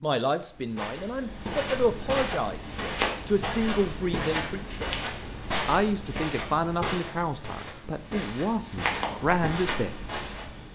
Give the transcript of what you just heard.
My life's been mine, and I'm not going to apologise for it to a single breathing creature. I used to think it bad enough in the Carol's Tower, but it wasn't as grand as this.